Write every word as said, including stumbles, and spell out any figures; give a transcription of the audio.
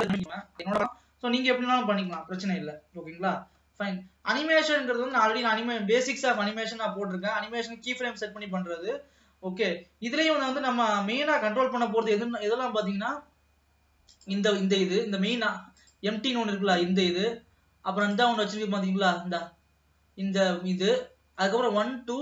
என்னோட ஸோ நீங்க எப்படினாலும் பண்ணிக்கலாம், பிரச்சனை இல்லை. ஓகேங்களா, ஃபைன். அனிமேஷன்ங்கிறது வந்து ஆல்ரெடி நான் அனிமே பேசிக்ஸ் ஆஃப் அனிமேஷன் நான் போட்டிருக்கேன். அனிமேஷன் கீ ஃப்ரேம் செட் பண்ணி பண்றது. ஓகே, இதுலயும் வந்து நம்ம மெயினா கண்ட்ரோல் பண்ண போறது எது எதெல்லாம் பாத்தீங்கன்னா இந்த இந்த இது இந்த மெயினா எம்டின்னு ஒன்று இருக்குல்ல, இந்த இது, அப்புறம் இந்த ஒன்று வச்சிருக்கு பாத்தீங்களா, இந்த இந்த இது, அதுக்கப்புறம் ஒன் டூ